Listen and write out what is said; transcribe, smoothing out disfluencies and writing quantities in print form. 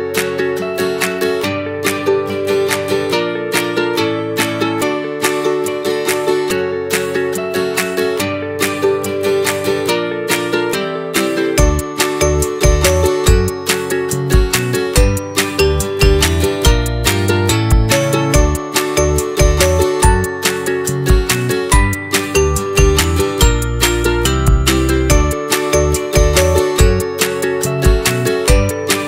(no speech)